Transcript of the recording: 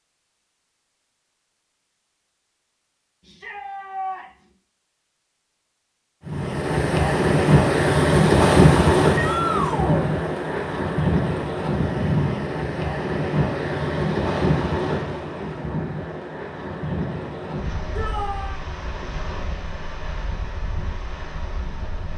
(no speech)